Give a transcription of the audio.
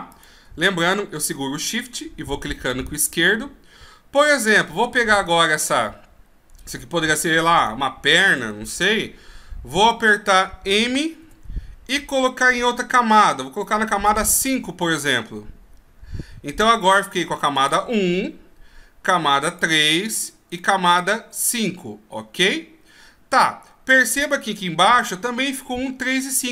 Lembrando, eu seguro o Shift e vou clicando com o esquerdo. Por exemplo, vou pegar agora isso aqui poderia ser lá uma perna, não sei. Vou apertar M e colocar em outra camada. Vou colocar na camada 5, por exemplo. Então agora fiquei com a camada 1, camada 3 e camada 5, ok? Tá, perceba que aqui embaixo também ficou um 3 e 5.